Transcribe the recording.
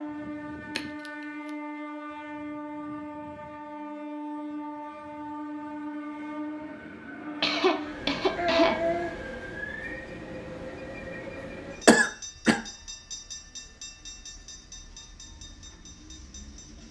(no speech)